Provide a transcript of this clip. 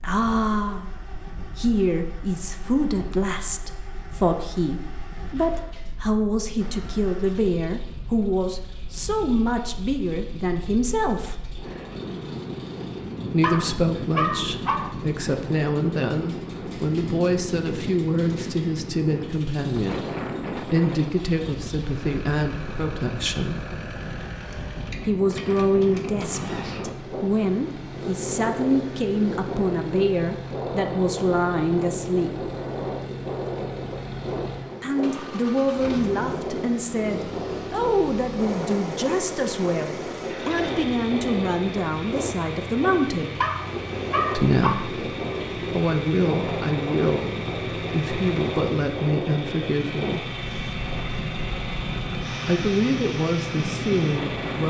"Ah, here is food at last," thought he. But how was he to kill the bear, who was so much bigger than himself? Neither spoke much, except now and then, when the boy said a few words to his timid companion, indicative of sympathy and protection. He was growing desperate when he suddenly came upon a bear that was lying asleep. And the Wolverine laughed and said, "Oh, that will do just as well," and began to run down the side of the mountain. "Now, oh, I will, if he will but let me and forgive me." I believe it was this feeling